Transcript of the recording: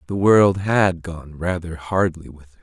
The world had gone rather hardly with her.